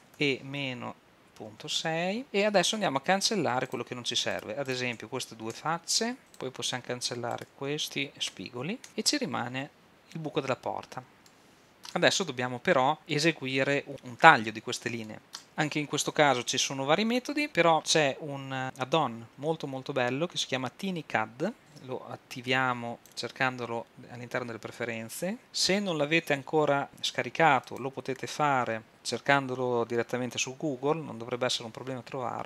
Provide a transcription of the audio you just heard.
e meno 0.6, e adesso andiamo a cancellare quello che non ci serve, ad esempio queste due facce, poi possiamo cancellare questi spigoli e ci rimane il buco della porta. Adesso dobbiamo però eseguire un taglio di queste linee. Anche in questo caso ci sono vari metodi, però c'è un add-on molto bello che si chiama TinyCAD. Lo attiviamo cercandolo all'interno delle preferenze. Se non l'avete ancora scaricato lo potete fare cercandolo direttamente su Google, non dovrebbe essere un problema trovarlo.